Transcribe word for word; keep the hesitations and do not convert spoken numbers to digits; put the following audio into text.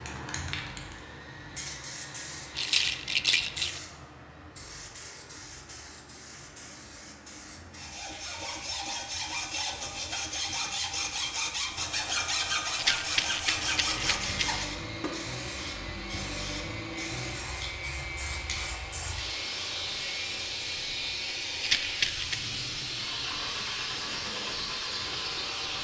(no speech)